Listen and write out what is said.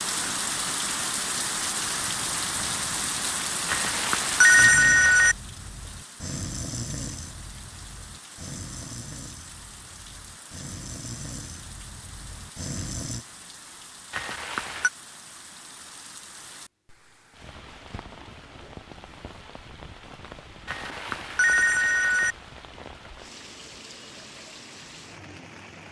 (no speech)